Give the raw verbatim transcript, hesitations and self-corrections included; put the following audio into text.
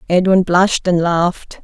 Edwin blushed and laughed.